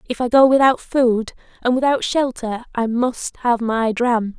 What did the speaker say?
If I go without food and without shelter, I must have my dram.